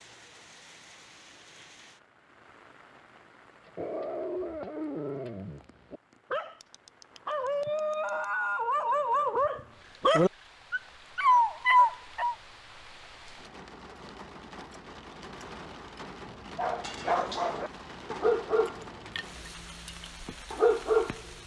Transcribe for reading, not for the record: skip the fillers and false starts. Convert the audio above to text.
(no speech)